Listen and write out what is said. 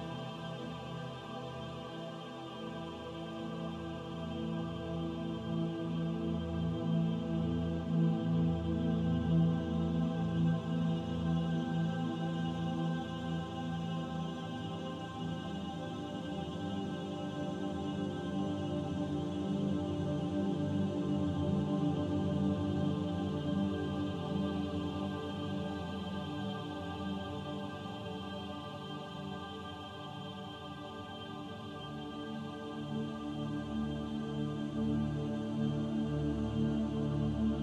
(no speech)